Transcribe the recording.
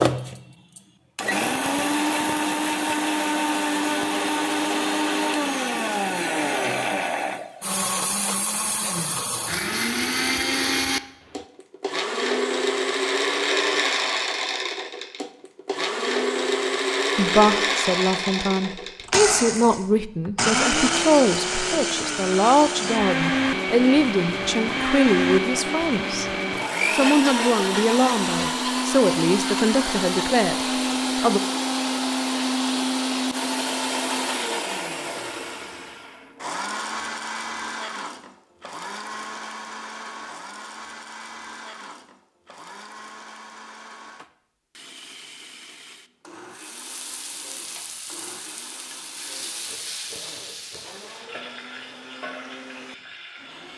Bah, said La Fontaine. Is it not written that Epicurus purchased a large garden and lived in it tranquilly with his friends? Someone had rung the alarm bell, so at least the conductor had declared.